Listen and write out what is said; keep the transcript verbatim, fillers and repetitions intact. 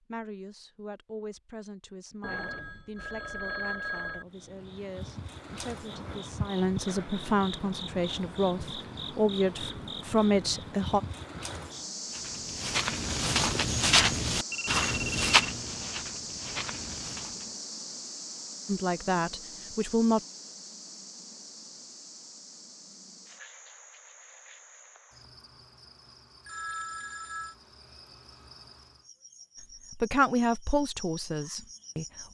Marius, who had always present to his mind the inflexible grandfather of his early years, interpreted this silence as a profound concentration of wrath, augured from it a hot like that, which will not But can't we have post horses?